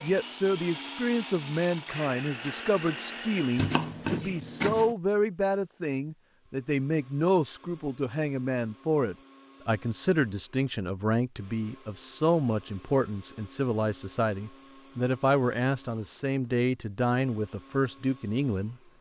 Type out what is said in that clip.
Yet, sir, the experience of mankind has discovered stealing to be so very bad a thing that they make no scruple to hang a man for it. I consider distinction of rank to be of so much importance in civilized society that if I were asked on the same day to dine with the first Duke in England,